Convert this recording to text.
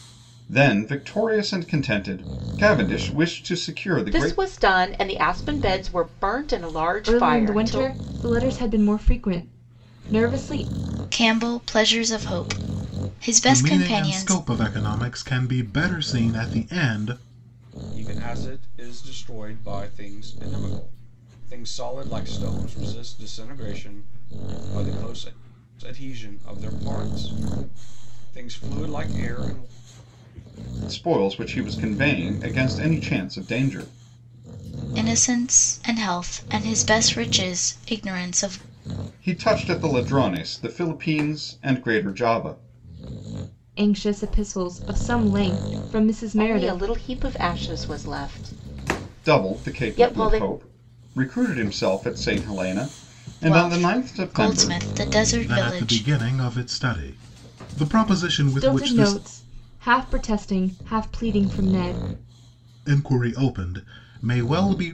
Then, victorious and contented, Cavendish wished to secure the This was done, and the aspen beds were burnt in a large fire. In the winter, the letters had been more frequent. Nervously, Campbell, Pleasures of Hope. His best companions. The meaning and scope of economics can be better seen at the end. Even acid is destroyed by things inimical. Things solid like stones resist disintegration by the close adhesion of their parts. Things fluid like air and spoils which he was conveying against any chance of danger. Innocence and health, and his best riches, ignorance of. He touched at the Ladrones, the Philippines, and Greater Java. Anxious epistles of some length from Mrs. Meredith. Only a little heap of ashes was left. Doubled the Cape of Good Hope, recruited himself at St. Helena, and on the 9th September, Goldsmith, the desert village. At the beginning of its study, the proposition with which this notes, half protesting, half pleading from Ned. Inquiry opened, may well be